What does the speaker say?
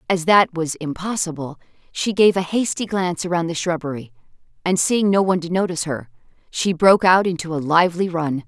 As that was impossible, she gave a hasty glance around the shrubbery, and seeing no one to notice her, she broke out into a lively run.